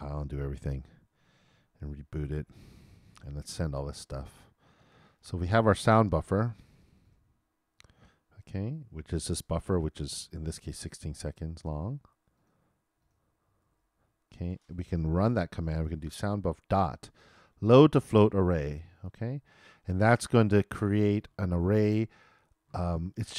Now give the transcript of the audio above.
compile and do everything and reboot it. And let's send all this stuff. So we have our sound buffer, okay, which is this buffer, which is in this case 16 seconds long. Okay, we can run that command. We can do soundbuff dot load to float array, okay, and that's going to create an array. It's